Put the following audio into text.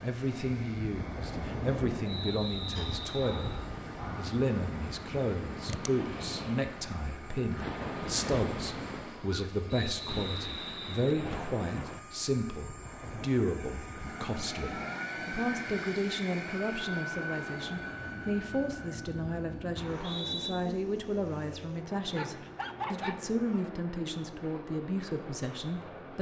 Everything he used, everything belonging to his toilet, his linen, his clothes, boots, necktie, pin, studs, was of the best quality. Very quiet, simple, durable, costly. Past degradation and corruption of civilization may force this denial of pleasure upon the society which will arise from its ashes. It would so remove temptations toward the abuse of possession